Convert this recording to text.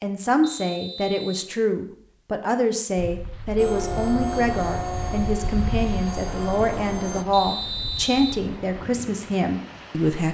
and some say that it was true, but others say that it was only Gregor and his companions at the lower end of the hall chanting their Christmas hymn with